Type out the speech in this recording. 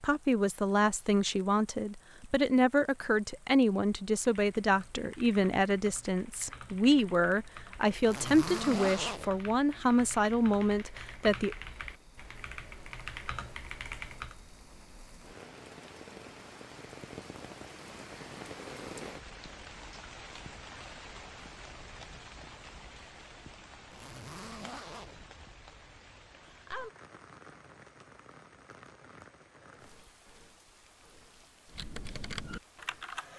Coffee was the last thing she wanted, but it never occurred to anyone to disobey the doctor, even at a distance. We were. I feel tempted to wish for one homicidal moment that the